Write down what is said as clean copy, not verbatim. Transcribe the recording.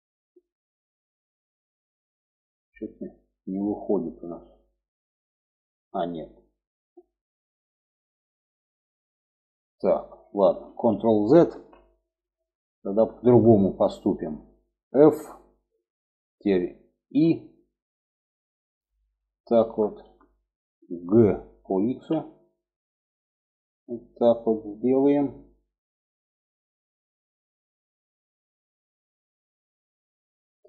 Что-то не выходит у нас. А, нет. Так, ладно. Ctrl-Z. Тогда по-другому поступим. F. Теперь I. Так вот. G по X. Вот так вот сделаем.